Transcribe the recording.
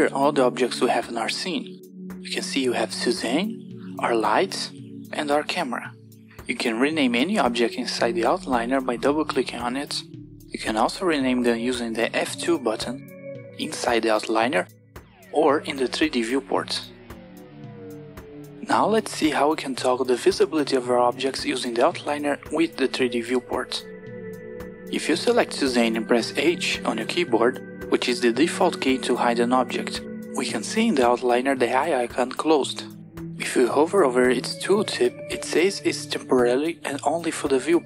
Here are all the objects we have in our scene. You can see you have Suzanne, our lights, and our camera. You can rename any object inside the outliner by double-clicking on it. You can also rename them using the F2 button inside the outliner or in the 3D viewport. Now let's see how we can toggle the visibility of our objects using the outliner with the 3D viewport. If you select Suzanne and press H on your keyboard, which is the default key to hide an object, we can see in the outliner the eye icon closed. If we hover over its tooltip, it says it's temporarily and only for the viewport.